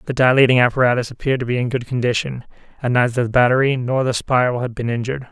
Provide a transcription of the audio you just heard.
The dilating apparatus appeared to be in good condition, and neither the battery nor the spiral had been injured.